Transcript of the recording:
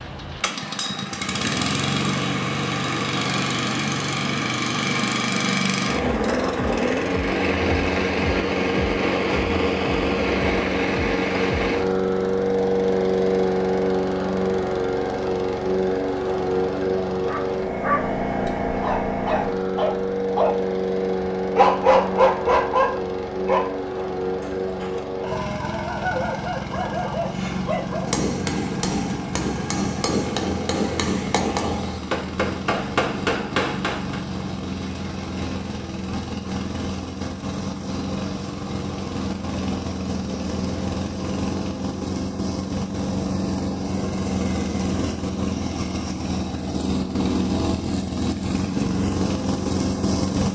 (no speech)